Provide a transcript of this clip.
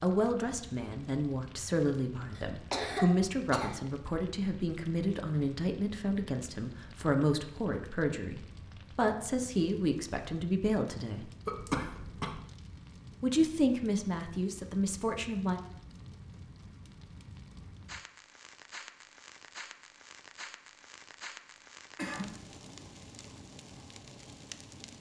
A well-dressed man then walked surlily by them, whom Mr. Robinson reported to have been committed on an indictment found against him for a most horrid perjury. But, says he, we expect him to be bailed today. Would you think, Miss Matthews, that the misfortune of my...